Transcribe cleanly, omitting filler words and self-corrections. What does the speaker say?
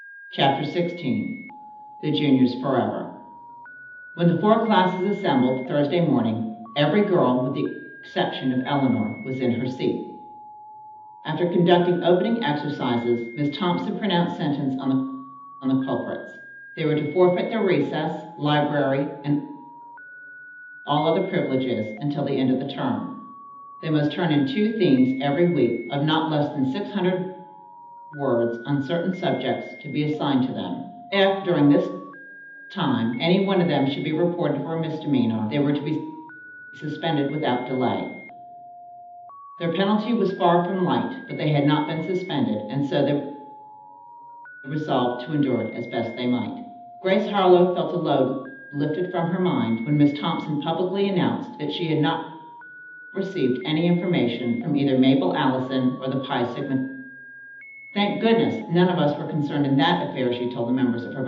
Chapter 16. The Juniors Forever. When the 4 classes assembled Thursday morning, every girl, with the exception of Eleanor, was in her seat. After conducting opening exercises, Miss Thompson pronounced sentence on the culprits. They were to forfeit their recess, library, and all other privileges until the end of the term. They must turn in 2 themes every week of not less than 600 words on certain subjects to be assigned to them. If, during this time, any one of them should be reported for a misdemeanor, they were to be suspended without delay. Their penalty was far from light, but they had not been suspended, and so they resolved to endure it as best they might. Grace Harlow felt a load lifted from her mind when Miss Thompson publicly announced that she had not received any information from either Mabel Allison or the Pi Sigma. Thank goodness none of us were concerned in that affair, she told the members of her